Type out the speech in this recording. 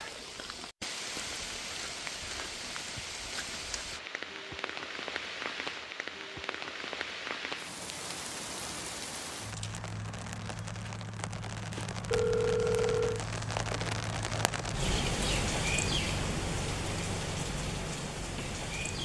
(no speech)